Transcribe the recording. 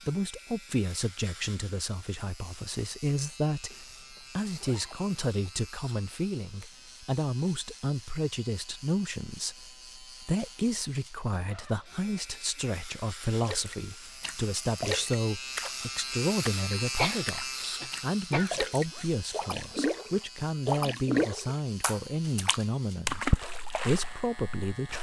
The most obvious objection to the selfish hypothesis is that, as it is contrary to common feeling and our most unprejudiced notions, there is required the highest stretch of philosophy to establish so extraordinary a paradox, and most obvious cause which can there be assigned for any phenomenon is probably the